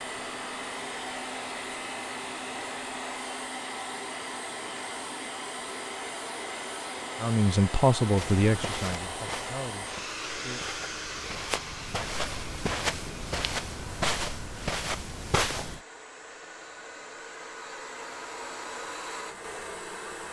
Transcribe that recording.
Drowning is impossible for the exercise of hospitality.